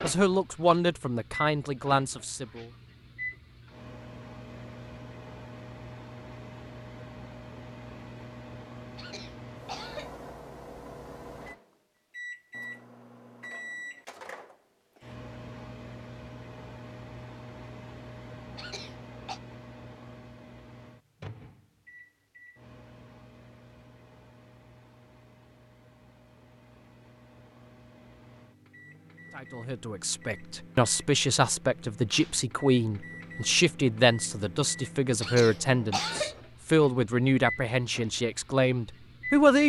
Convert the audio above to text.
as her looks wandered from the kindly glance of Sybil. I told her to expect an auspicious aspect of the Gypsy Queen, and shifted thence to the dusty figures of her attendants. Filled with renewed apprehension, she exclaimed, "Who are these?